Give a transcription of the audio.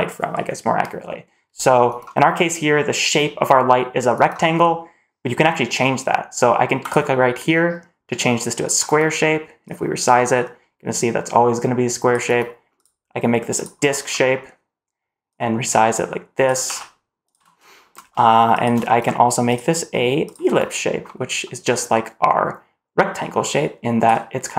from, I guess more accurately. So in our case here, the shape of our light is a rectangle, but you can actually change that. So I can click right here to change this to a square shape. And if we resize it, you're going to see that's always going to be a square shape. I can make this a disc shape and resize it like this. And I can also make this a ellipse shape, which is just like our rectangle shape in that it's kind